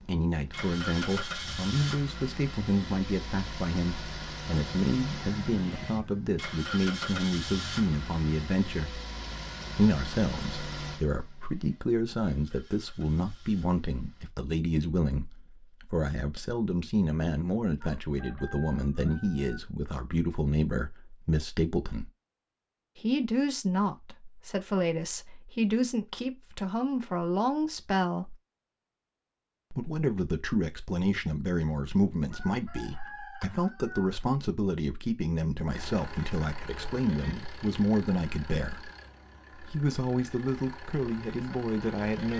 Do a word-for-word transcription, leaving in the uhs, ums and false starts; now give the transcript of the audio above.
Any knight, for example, on these days the Stapletons might be attacked by him, and it may have been the thought of this which made Sir Henry so keen upon the adventure. In ourselves, there are pretty clear signs that this will not be wanting if the lady is willing, for I have seldom seen a man more infatuated with a woman than he is with our beautiful neighbour, Miss Stapleton." "He doos not," said Philetus. "He doosn't keep to hum for a long spell." But whatever the true explanation of Barrymore's movements might be, I felt that the responsibility of keeping them to myself until I could explain them was more than I could bear. "He was always the little curly-headed boy that I had known